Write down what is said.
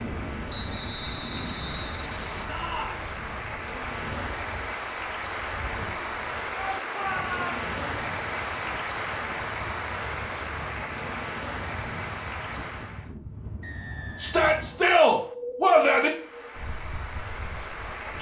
Stand still! What are they?